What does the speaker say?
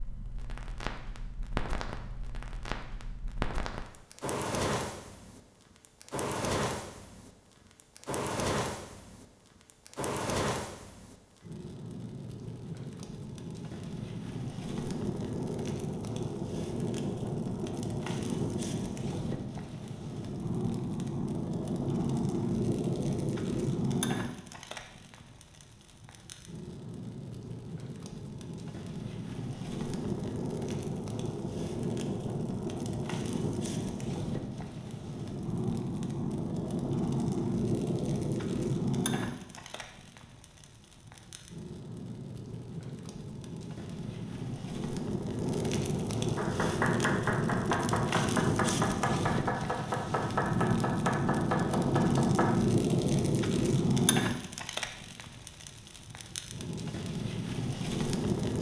(no speech)